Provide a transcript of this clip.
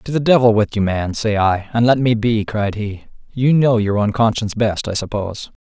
"To the devil with you, man," say I, "and let me be," cried he. "You know your own conscience best, I suppose."